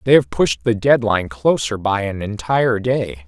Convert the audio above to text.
They have pushed the deadline closer by an entire day.